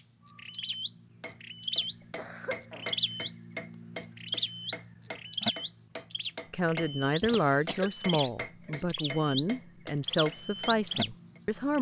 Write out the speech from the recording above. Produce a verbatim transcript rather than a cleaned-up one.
Counted neither large nor small, but one and self-sufficing. There's harmony.